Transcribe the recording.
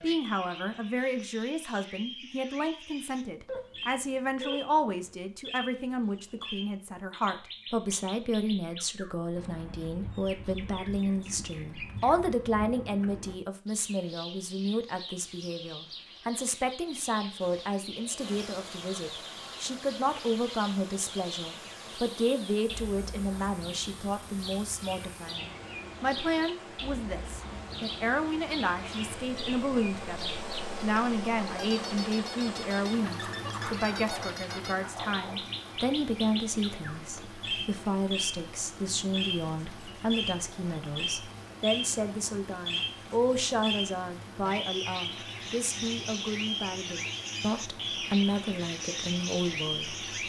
Being, however, a very uxorious husband, he at length consented, as he eventually always did, to everything on which the Queen had set her heart. But beside Peori Ned stood a girl of 19 who had been paddling in the stream. All the declining enmity of Miss Miller was renewed at this behaviour, and suspecting Sandford as the instigator of the visit, she could not overcome her displeasure, but gave way to it in a manner she thought the most mortifying. My plan was this, that Arowhena and I should escape in a balloon together. Now and again I ate and gave food to Arowhena, but by guesswork as regards time. Then he began to see things, the fire of sticks, the stream beyond, and the dusky meadows. Then said the Sultan, O Shahrazad, by Allah, this be a goodly parable, not another like it in the whole world.